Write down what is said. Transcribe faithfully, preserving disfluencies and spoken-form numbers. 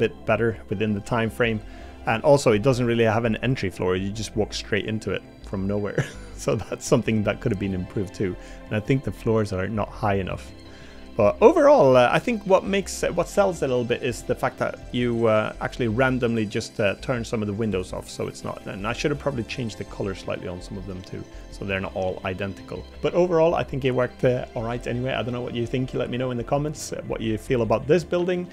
bit better within the time frame. And also it doesn't really have an entry floor, you just walk straight into it from nowhere. So that's something that could have been improved too. And I think the floors are not high enough. But overall, uh, I think what makes uh, what sells a little bit is the fact that you uh, actually randomly just uh, turn some of the windows off, so it's not. And I should have probably changed the color slightly on some of them too, so they're not all identical. But overall, I think it worked uh, all right anyway. I don't know what you think. Let me know in the comments uh, what you feel about this building.